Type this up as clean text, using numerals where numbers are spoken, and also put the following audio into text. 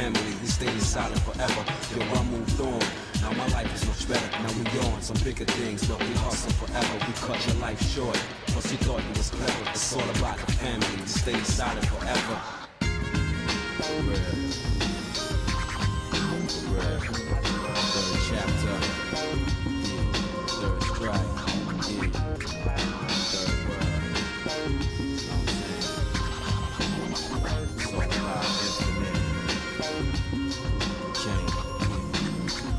family, this thing is silent forever. Yo, I moved on, now my life is much better. Now we on some bigger things, but we hustle forever. We cut your life short, plus you thought you was clever. It's all about the family, this thing is silent forever. Third chapter, third strike, third word. You know what I'm saying? It's all about infinite. Change.